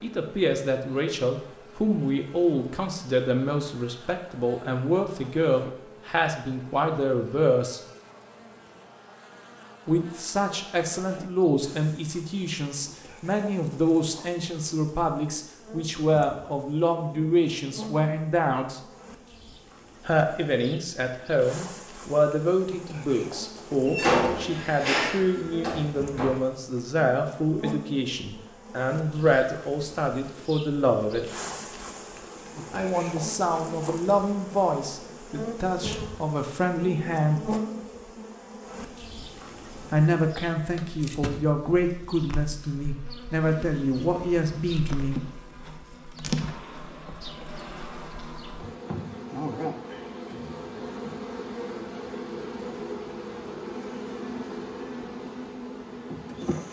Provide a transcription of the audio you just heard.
It appears that Rachel, whom we all consider the most respectable and worthy girl, has been quite the reverse. With such excellent laws and institutions, many of those ancient republics which were of long duration were endowed. Her evenings at home were devoted to books, for she had the true New England woman's desire for education, and read or studied for the love of it. I want the sound of a loving voice, the touch of a friendly hand. I never can thank you for your great goodness to me, never tell you what it has been to me. All right.